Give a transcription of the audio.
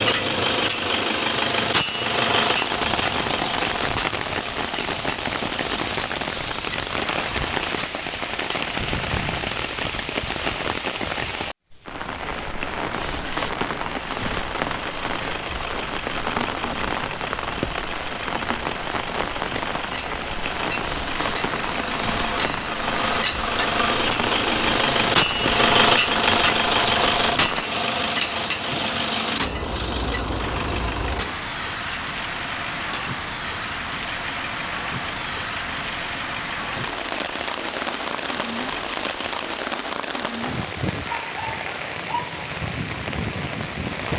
(no speech)